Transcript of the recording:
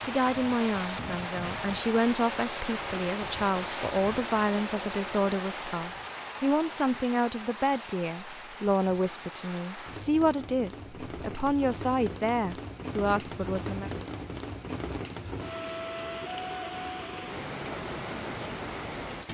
She died in my arms, mademoiselle, and she went off as peacefully as a child, for all the violence of the disorder was past. "You want something out of the bed, dear," Lorna whispered to me. "See what it is, upon your side there," who asked what was the matter.